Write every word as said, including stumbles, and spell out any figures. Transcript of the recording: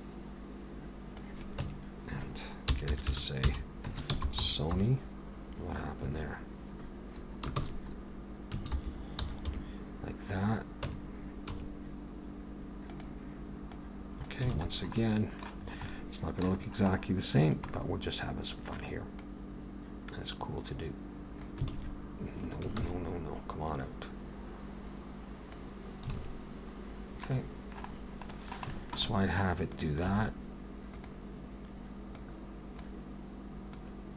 And get it to say Sony. What happened there? Like that. Okay, once again, it's not going to look exactly the same, but we're just having some fun here. That's cool to do. No, no, no, no. Come on out. Okay. So I'd have it do that.